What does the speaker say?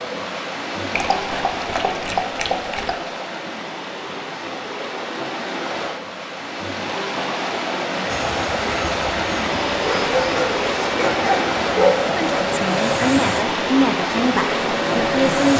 Beh, guarda, secondo me anche a me ha dato tanto, perché